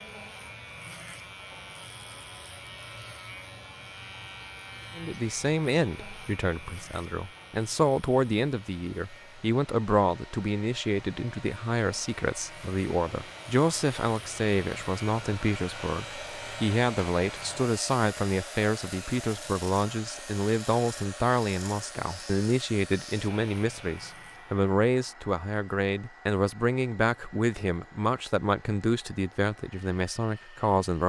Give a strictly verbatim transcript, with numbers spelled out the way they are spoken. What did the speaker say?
The same end, returned Prince Andrew. And so, toward the end of the year, he went abroad to be initiated into the higher secrets of the order. Joseph Alexeyevich was not in Petersburg. He had of late stood aside from the affairs of the Petersburg lodges and lived almost entirely in Moscow, and initiated into many mysteries, had been raised to a higher grade, and was bringing back with him much that might conduce to the advantage of the Masonic cause in Russia.